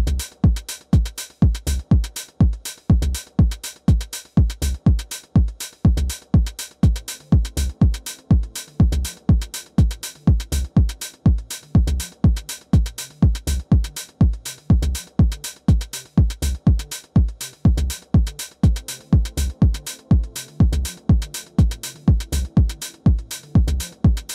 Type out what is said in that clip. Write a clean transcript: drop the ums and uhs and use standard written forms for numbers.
(no speech)